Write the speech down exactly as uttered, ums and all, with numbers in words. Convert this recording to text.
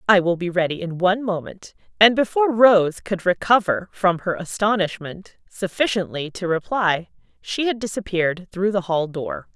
I will be ready in one moment. And before Rose could recover from her astonishment sufficiently to reply, she had disappeared through the hall door.